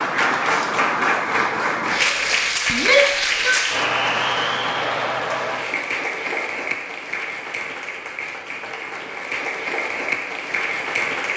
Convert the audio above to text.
(no speech)